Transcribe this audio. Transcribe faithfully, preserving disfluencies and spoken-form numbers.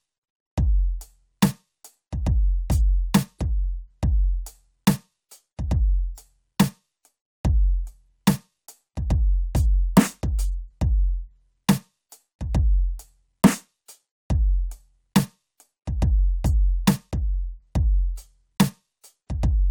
(no speech)